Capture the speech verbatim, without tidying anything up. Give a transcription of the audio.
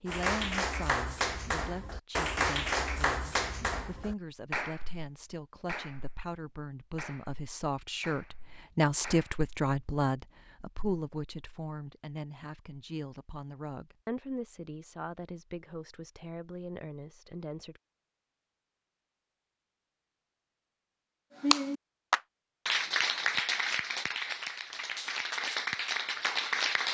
He lay on his side, his left cheek against the floor, the fingers of his left hand still clutching the powder-burned bosom of his soft shirt, now stiff with dried blood, a pool of which had formed and then half congealed upon the rug. The man from the city saw that his big host was terribly in earnest, and answered,